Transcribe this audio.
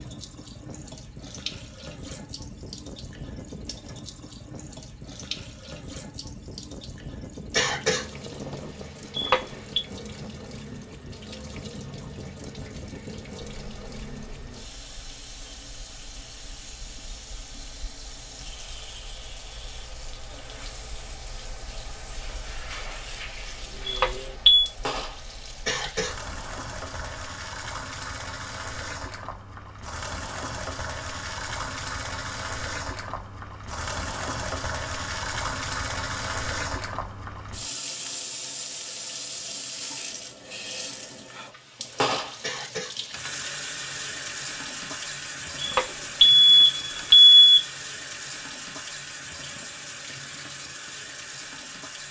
(no speech)